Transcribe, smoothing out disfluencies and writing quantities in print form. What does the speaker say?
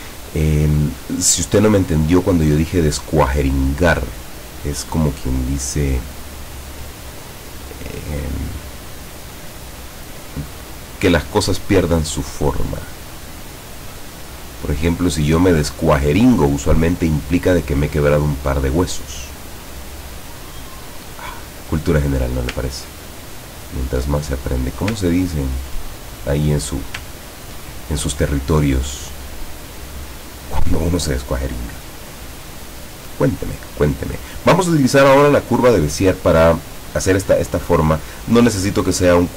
Si usted no me entendió cuando yo dije descuajeringar, es como quien dice que las cosas pierdan su forma. Por ejemplo, si yo me descuajeringo, usualmente implica de que me he quebrado un par de huesos. Cultura general, ¿no le parece? Mientras más se aprende. ¿Cómo se dicen ahí en sus territorios cuando uno se descuajeringa? Cuénteme. Vamos a utilizar ahora la curva de Bézier para hacer esta forma. No necesito que sea un